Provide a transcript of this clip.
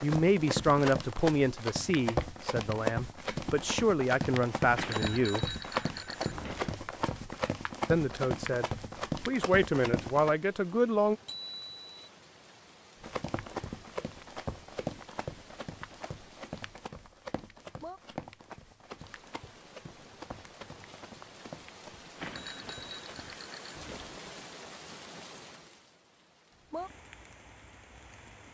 "You may be strong enough to pull me into the sea," said the lamb, "but surely I can run faster than you." Then the toad said, "Please wait a minute while I get a good long..."